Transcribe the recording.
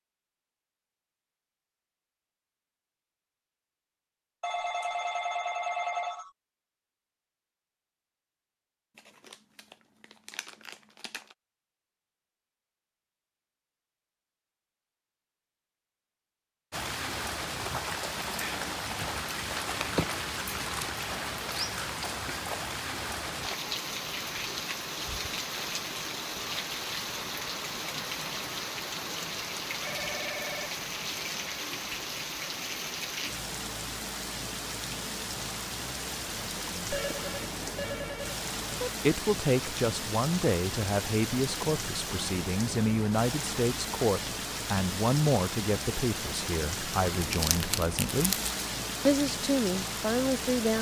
It will take just 1 day to have habeas corpus proceedings in a United States court, and 1 more to get the papers here, I rejoined pleasantly. Mrs. Toomey finally threw down